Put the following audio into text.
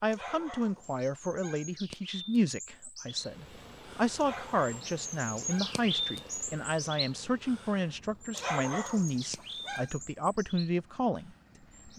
I have come to inquire for a lady who teaches music, I said. I saw a card just now in the High Street, and as I am searching for an instructress for my little niece, I took the opportunity of calling.